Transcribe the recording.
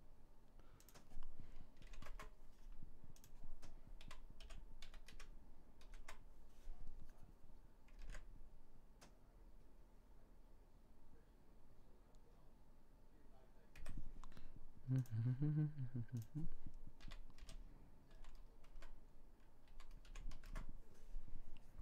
(no speech)